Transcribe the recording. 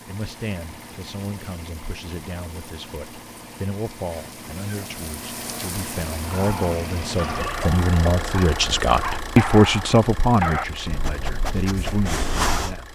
It must stand till someone comes and pushes it down with his foot. Then it will fall, and under its roots will be found more gold and silver than even Mark the Rich has got. He forced itself upon Richard St. Ledger that he was wounded.